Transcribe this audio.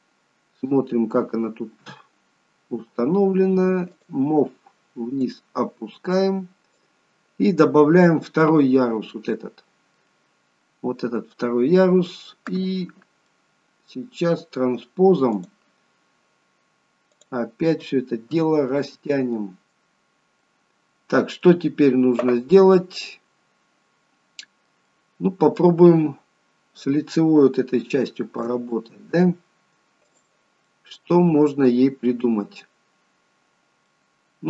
Смотрим, как она тут установлена. MOV вниз опускаем. И добавляем второй ярус, вот этот. Вот этот второй ярус. И сейчас транспозом опять все это дело растянем. Так, что теперь нужно сделать? Ну, попробуем с лицевой вот этой частью поработать, да? Что можно ей придумать?